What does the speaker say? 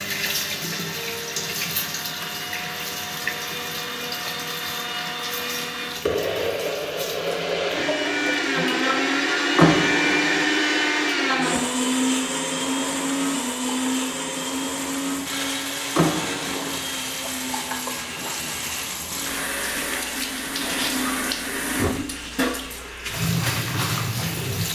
(no speech)